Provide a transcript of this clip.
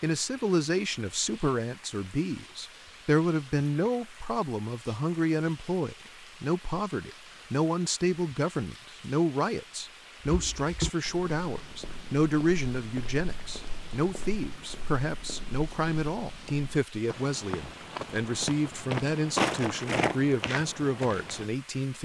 In a civilization of super ants or bees, there would have been no problem of the hungry unemployed, no poverty, no unstable government, no riots, no strikes for short hours, no derision of eugenics, no thieves, perhaps no crime at all. 1850 at Wesleyan, and received from that institution the degree of Master of Arts in 1850.